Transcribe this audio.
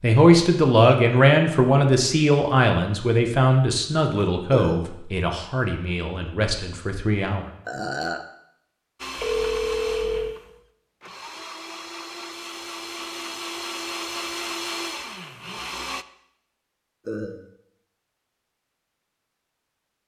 They hoisted the lug and ran for one of the seal islands, where they found a snug little cove, ate a hearty meal, and rested for 3 hours.